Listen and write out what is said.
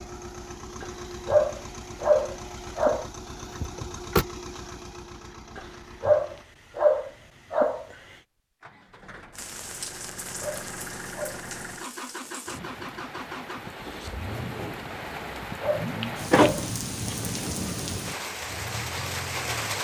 (no speech)